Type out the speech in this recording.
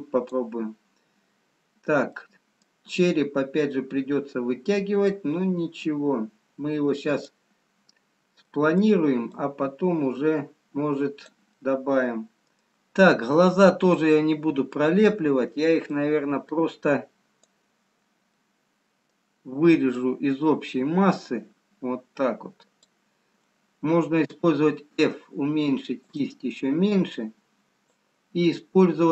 попробуем. Так, череп опять же придется вытягивать, но ничего. Мы его сейчас спланируем, а потом уже, может, добавим. Так, глаза тоже я не буду пролепливать. Я их, наверное, просто вырежу из общей массы. Вот так вот. Можно использовать F, уменьшить кисть еще меньше. И использовать